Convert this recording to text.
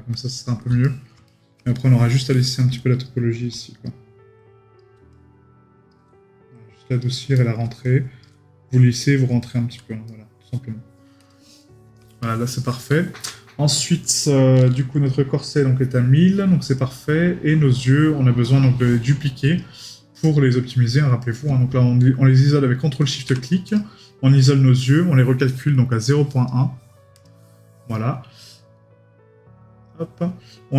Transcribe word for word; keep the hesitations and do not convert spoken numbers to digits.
Comme ça, ce sera un peu mieux. Et après, on aura juste à laisser un petit peu la topologie ici, quoi. Juste l'adoucir et la rentrer. Vous lissez, vous rentrez un petit peu, hein, voilà, tout simplement. Voilà, là c'est parfait. Ensuite, euh, du coup, notre corset donc, est à mille, donc c'est parfait. Et nos yeux, on a besoin donc, de les dupliquer pour les optimiser, hein, rappelez-vous. Hein, donc là, on, on les isole avec contrôle shift clic. On isole nos yeux, on les recalcule donc à zéro point un. Voilà. Hop. On